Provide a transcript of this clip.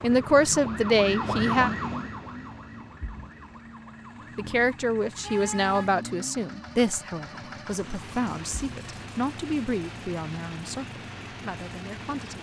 In the course of the day, he had the character which he was now about to assume. This, however, was a profound secret, not to be breathed beyond their own circle, rather than their quantity.